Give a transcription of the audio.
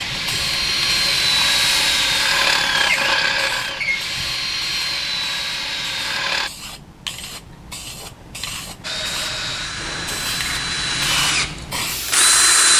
(no speech)